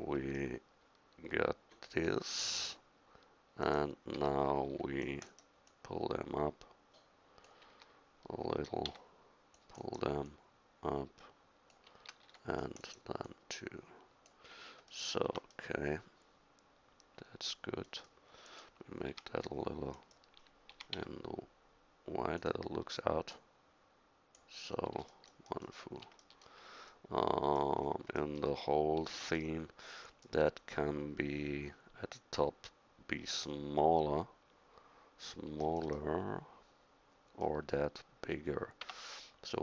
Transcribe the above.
we got this, and now we pull them up a little, pull them up, and then 2. So, okay, that's good. We make that a little in the way that it looks out. So wonderful. In the whole theme, that can be at the top be smaller, or that bigger. So